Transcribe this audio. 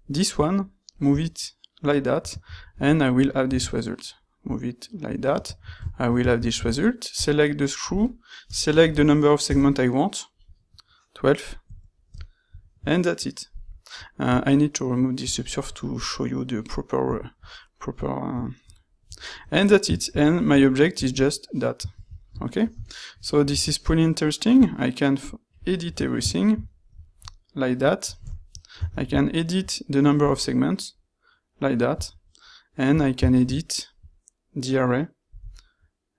this one, move it like that, and I will have this result. Move it like that, I will have this result. Select the screw, select the number of segments I want, 12, and that's it. I need to remove this subsurf to show you the proper and that's it, and my object is just that. Okay, so this is pretty interesting. I can edit everything like that. I can edit the number of segments like that, and I can edit the array